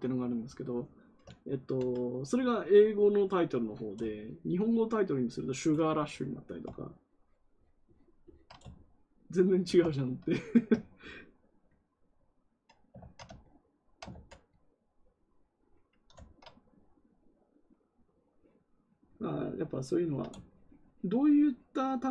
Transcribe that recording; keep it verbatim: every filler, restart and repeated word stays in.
っていうのがあるんですけど、えっと、それが英語のタイトルの方で、日本語タイトルにするとシュガーラッシュになったりとか、全然違うじゃんってあ。やっぱそういうのは、どういった